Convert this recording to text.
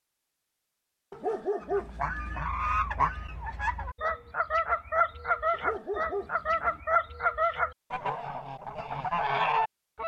(no speech)